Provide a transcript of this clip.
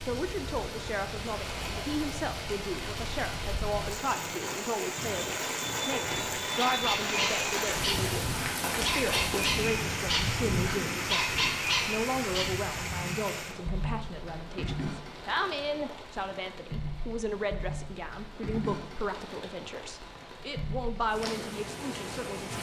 So Richard told the Sheriff of Nottingham that he himself would do what the Sheriff had so often tried to do and always failed in, namely, drive Robin Hood back away from the wood. The spirit which the Raven's Stone soon resumed itself, no longer overwhelmed by indulgence and compassionate lamentations. "Come in," shouted Anthony, who was in a red dressing gown, reading a book of piratical adventures. It won't buy one into the exclusive circles of